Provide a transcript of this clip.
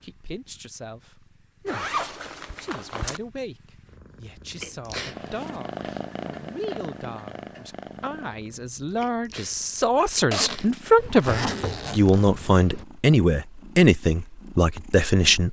He pinched herself. She was wide awake, yet she saw a dog, a real dog, with eyes as large as saucers in front of her. You will not find anywhere anything like a definition